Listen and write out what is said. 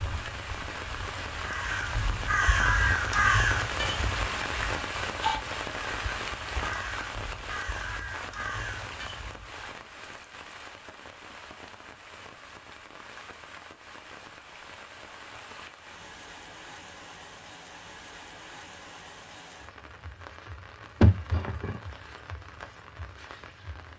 (no speech)